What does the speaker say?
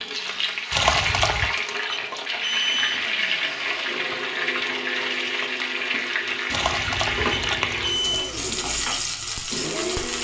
(no speech)